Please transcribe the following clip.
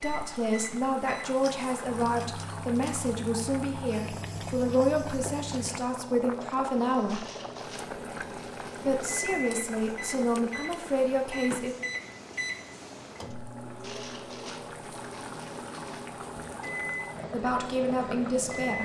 Doubtless, now that George has arrived, the message will soon be here, for the royal procession starts within half an hour. But seriously, Sir Norman, I'm afraid your case is... about giving up in despair.